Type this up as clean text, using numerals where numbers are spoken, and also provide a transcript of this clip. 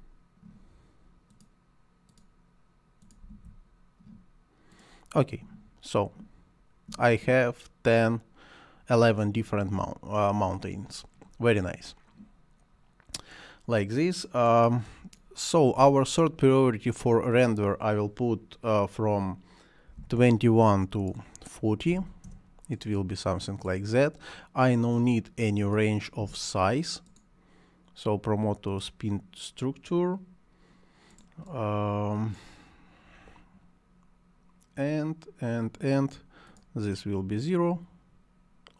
Okay, so I have 11 different mountains. Very nice. Like this. So our third priority for render I will put from 21 to 40. It will be something like that. I don't need any range of size. So promoter spin structure. And this will be 0.